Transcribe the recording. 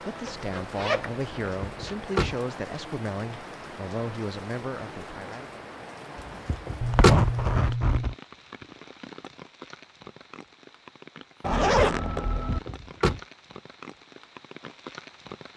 But this downfall of a hero simply shows that Esquemeling, although he was a member of the pirate...